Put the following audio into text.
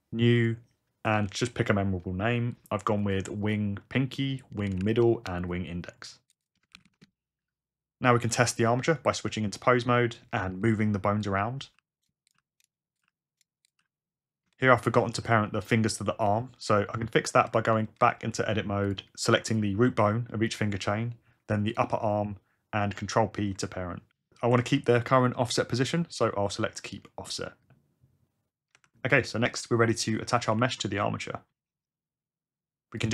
new, and just pick a memorable name. I've gone with wing pinky, wing middle, and wing index. Now we can test the armature by switching into pose mode and moving the bones around. Here I've forgotten to parent the fingers to the arm, so I can fix that by going back into edit mode, selecting the root bone of each finger chain, then the upper arm, and Control P to parent. I want to keep their current offset position, so I'll select keep offset. Okay, so next we're ready to attach our mesh to the armature.